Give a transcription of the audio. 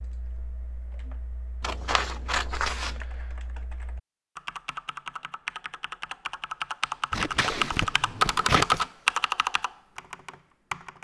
(no speech)